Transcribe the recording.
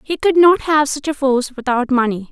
He could not have such a force without money.